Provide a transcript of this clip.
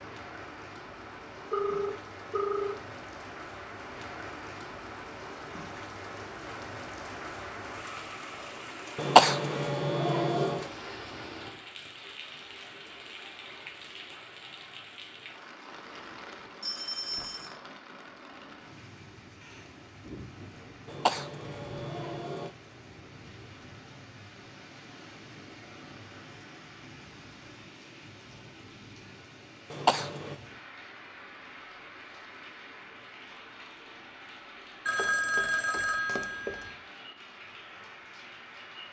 (no speech)